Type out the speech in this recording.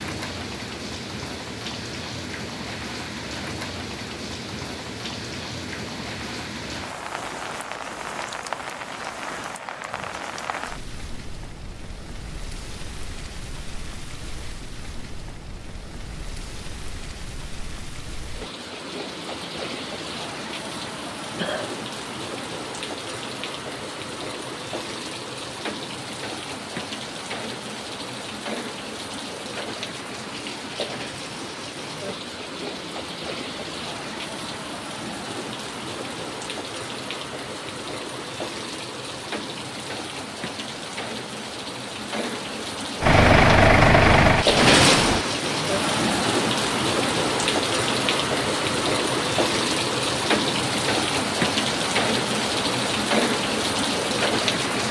(no speech)